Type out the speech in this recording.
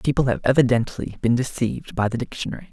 People have evidently been deceived by the dictionary.